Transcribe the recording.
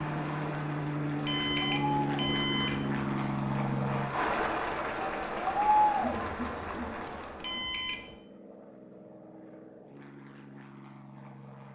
(no speech)